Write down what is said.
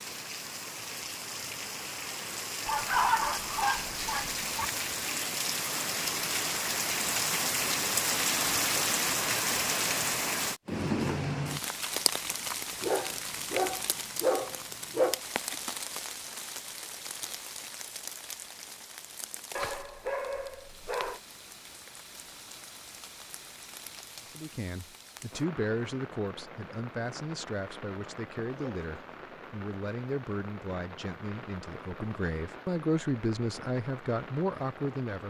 The two bearers of the corpse had unfastened the straps by which they carried the litter and were letting their burden glide gently into the open grave. In my grocery business, I have got more awkward than ever.